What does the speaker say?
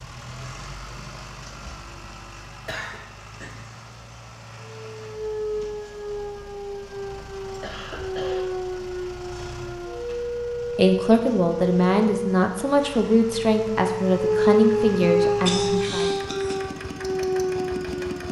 In Clerkenwell, the demand is not so much for brute strength as for the cunning figures and contrivance.